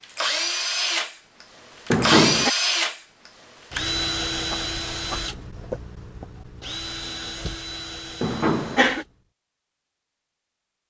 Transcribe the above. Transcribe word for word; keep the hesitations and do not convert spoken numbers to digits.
(no speech)